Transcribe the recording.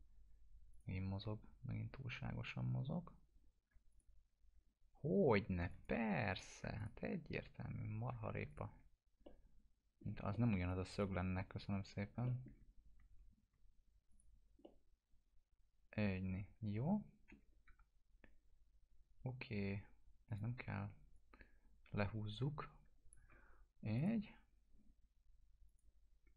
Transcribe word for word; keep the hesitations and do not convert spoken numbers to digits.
Megint mozog, megint túlságosan mozog. Hogyne, persze, hát egyértelmű, marharépa. Az nem ugyanaz a szög lenne, köszönöm szépen. Egyni, jó. Oké, okay. Ez nem kell. Lehúzzuk. Egy.